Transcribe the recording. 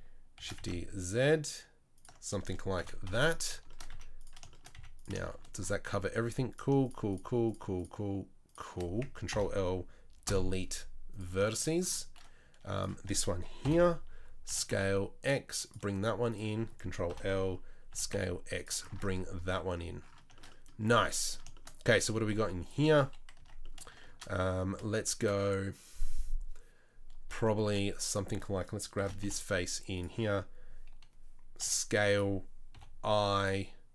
Shift-D-Z, something like that. Now, does that cover everything? Cool. Control-L, delete vertices. This one here, scale X, bring that one in. Control-L, scale X, bring that one in. Nice. Okay, so what do we got in here? Let's go probably something like, let's grab this face in here. Scale I,